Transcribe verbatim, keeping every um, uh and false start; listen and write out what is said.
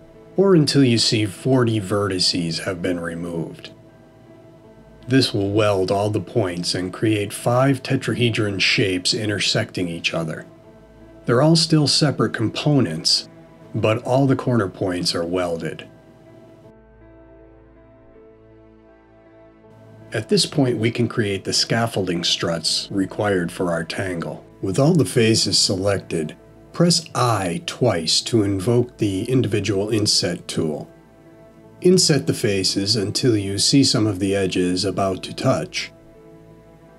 or until you see forty vertices have been removed. This will weld all the points and create five tetrahedron shapes intersecting each other. They're all still separate components, but all the corner points are welded. At this point, we can create the scaffolding struts required for our tangle. With all the faces selected, press I twice to invoke the individual inset tool. Inset the faces until you see some of the edges about to touch.